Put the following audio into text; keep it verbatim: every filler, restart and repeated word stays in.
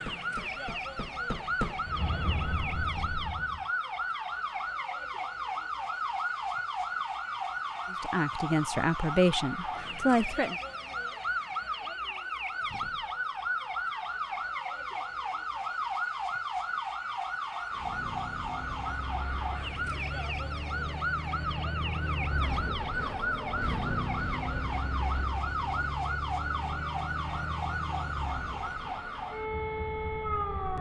To act against her approbation, till I threatened.